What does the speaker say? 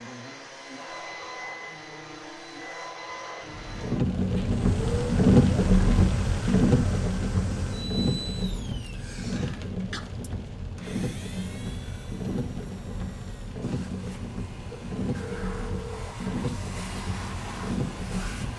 (no speech)